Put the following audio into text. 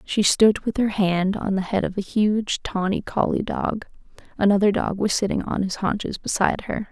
She stood with her hand on the head of a huge, tawny collie dog. Another dog was sitting on his haunches beside her.